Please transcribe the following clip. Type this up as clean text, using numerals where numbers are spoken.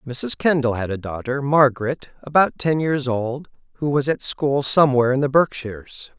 Mrs. Kendall had a daughter, Margaret, about 10 years old, who was at school somewhere in the Berkshires.